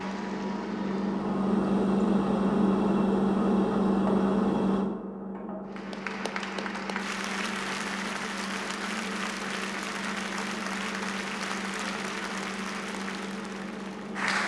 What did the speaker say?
(no speech)